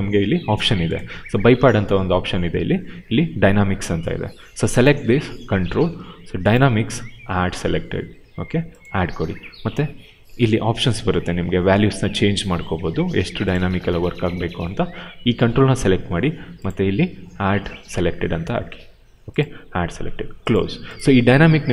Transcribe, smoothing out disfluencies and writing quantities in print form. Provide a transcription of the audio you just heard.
ನಮಗೆ ಇಲ್ಲಿ ಆಪ್ಷನ್ ಇದೆ. ಸೊ ಬೈಪಾಡ್ ಅಂತ ಒಂದು ಆಪ್ಷನ್ ಇದೆ ಇಲ್ಲಿ ಡೈನಾಮಿಕ್ಸ್ ಅಂತ ಇದೆ. So select this control. So dynamics add selected. Okay, add ಕೊಡಿ. ಮತ್ತು ಇಲ್ಲಿ ಆಪ್ಷನ್ಸ್ ಬರುತ್ತೆ, ನಿಮಗೆ ವ್ಯಾಲ್ಯೂಸ್ನ ಚೇಂಜ್ ಮಾಡ್ಕೋಬೋದು, ಎಷ್ಟು ಡೈನಾಮಿಕಲ್ಲ ವರ್ಕ್ ಆಗಬೇಕು ಅಂತ. ಈ ಕಂಟ್ರೋಲ್ನ ಸೆಲೆಕ್ಟ್ ಮಾಡಿ ಮತ್ತು ಇಲ್ಲಿ ಆ್ಯಡ್ ಸೆಲೆಕ್ಟೆಡ್ ಅಂತ ಹಾಕಿ. Okay, add selected, close. So ಈ ಡೈನಾಮಿಕ್